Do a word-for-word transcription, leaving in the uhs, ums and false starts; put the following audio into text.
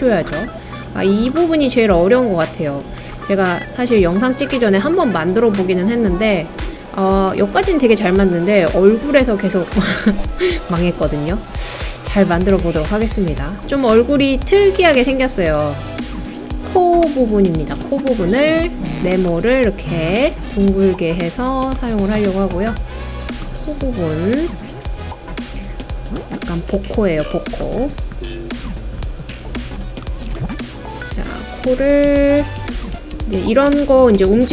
줘야죠. 아, 이 부분이 제일 어려운 것 같아요. 제가 사실 영상 찍기 전에 한번 만들어 보기는 했는데 어, 여기까지는 되게 잘 만드는데 얼굴에서 계속 망했거든요. 잘 만들어 보도록 하겠습니다. 좀 얼굴이 특이하게 생겼어요. 코 부분입니다. 코 부분을 네모를 이렇게 둥글게 해서 사용을 하려고 하고요. 코 부분 약간 복코예요. 복코. 자, 코를 이제 이런 거 이제 움직